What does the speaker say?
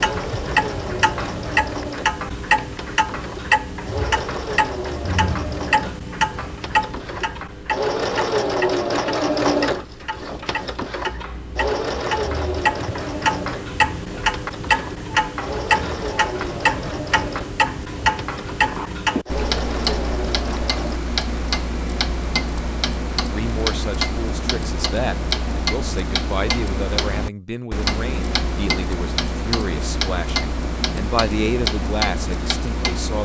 Such fool's tricks as that, and we'll say goodbye to you without ever having been within range." Immediately there was a furious splashing, and by the aid of the glass I distinctly saw